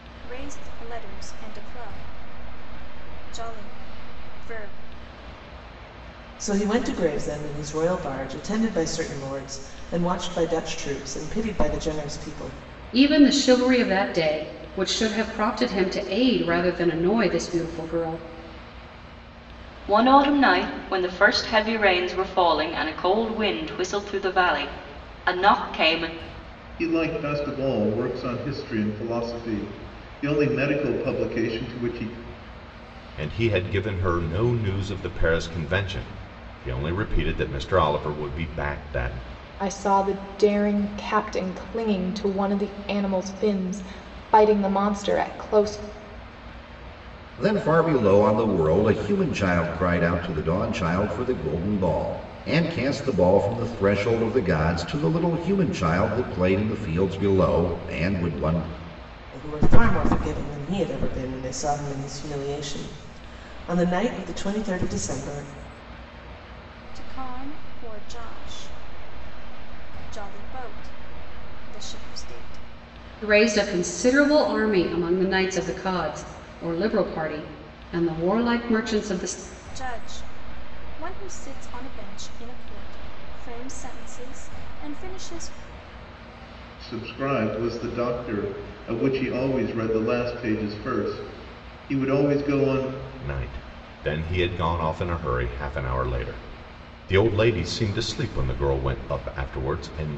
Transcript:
Raised letters and a club. Jolly. Verb. So he went to Gravesend in his royal barge, attended by certain lords, and watched by Dutch troops, and pitied by the generous people. Even the chivalry of that day, which should have prompted him to aid rather than annoy this beautiful girl. One autumn night, when the first heavy rains were falling and a cold wind whistled through the valley, a knock came. He, like best of all, works on history and philosophy, the only medical publication to which he... And he had given her no news of the Paris Convention. He only repeated that Mr. Oliver would be back then. I saw the daring captain clinging to one of the animal's fins, fighting the monster at close. Then far below on the world, a human child cried out to the dawn child for the golden ball, and cast the ball from the threshold of the gods to the little human child that played in the fields below, and would one... Who were far more forgiving than he had ever been when they saw him in his humiliation. On the night of the 23rd of December... To Con or Josh. Jolly boat. The ship of state. He raised a considerable army among the knights of the Cods, or Liberal party, and the warlike merchants of the... Judge. One who sits on a bench in a court, frames sentences, and finishes... Subscribed was the doctor, of which he always read the last pages first. He would always go on... Night. Then he had gone off in a hurry half an hour later. The old lady seemed to sleep when the girl went up afterwards, and